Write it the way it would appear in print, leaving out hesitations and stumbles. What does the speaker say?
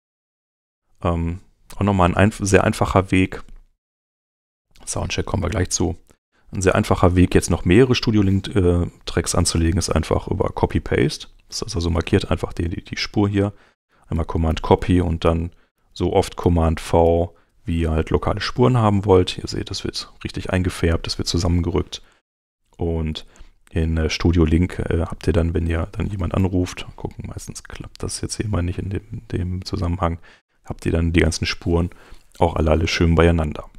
Auch nochmal ein sehr einfacher Weg. Soundcheck kommen wir gleich zu. Ein sehr einfacher Weg, jetzt noch mehrere Studio-Link-Tracks anzulegen, ist einfach über Copy-Paste. Das ist also markiert einfach die Spur hier. Einmal Command-Copy und dann so oft Command-V, wie ihr halt lokale Spuren haben wollt. Ihr seht, das wird richtig eingefärbt, das wird zusammengerückt. Und in Studio Link habt ihr dann, wenn ihr dann jemand anruft, gucken, meistens klappt das jetzt hier mal nicht in dem Zusammenhang, habt ihr dann die ganzen Spuren auch alle schön beieinander.